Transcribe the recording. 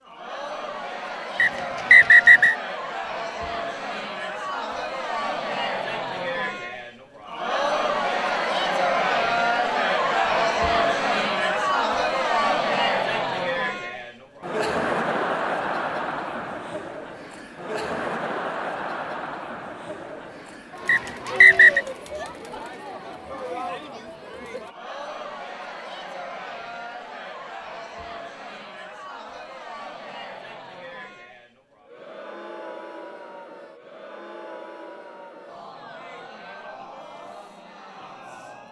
(no speech)